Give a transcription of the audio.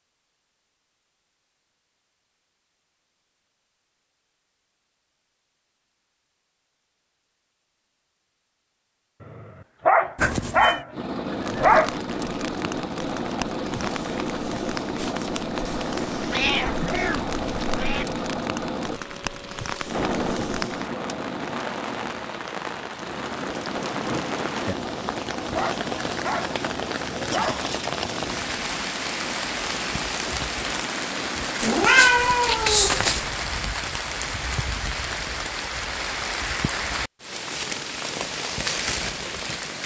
(no speech)